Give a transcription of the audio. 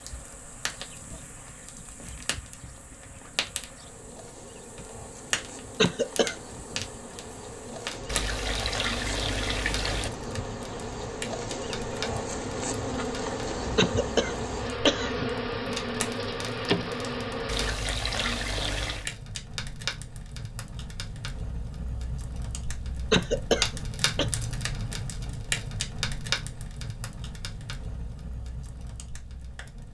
(no speech)